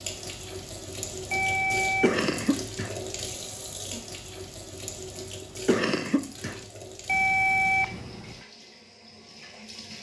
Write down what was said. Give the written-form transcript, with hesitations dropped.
(no speech)